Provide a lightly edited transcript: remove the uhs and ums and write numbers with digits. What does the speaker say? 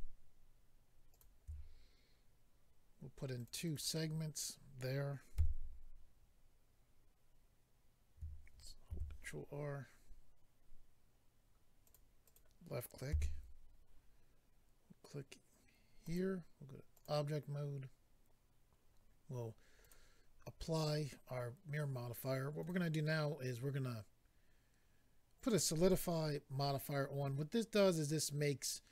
We'll put in 2 segments there. Hold Control R. Left click. We'll click here. We'll go to object mode. We'll apply our mirror modifier. What we're going to do now is we're going to put a solidify modifier on. What this does is this makes